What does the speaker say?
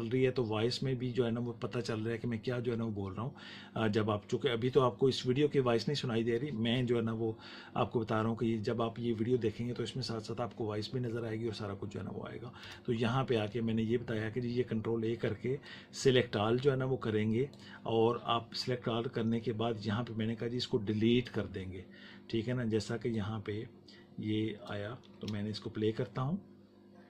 रही है तो वॉइस में भी जो है ना वो पता चल रहा है कि मैं क्या जो है ना वो बोल रहा हूँ। जब आप चूँकि अभी तो आपको इस वीडियो की वॉइस नहीं सुनाई दे रही, मैं जो है ना वो आपको बता रहा हूँ कि जब आप ये वीडियो देखेंगे तो इसमें साथ साथ आपको वॉइस भी नज़र आएगी और सारा कुछ जो है ना वो आएगा। तो यहाँ पे आके मैंने ये बताया कि ये कंट्रोल ए करके सिलेक्ट ऑल जो है ना वो करेंगे और आप सिलेक्ट ऑल करने के बाद यहाँ पे मैंने कहा जी इसको डिलीट कर देंगे, ठीक है ना। जैसा कि यहाँ पे ये आया तो मैंने इसको प्ले करता हूँ,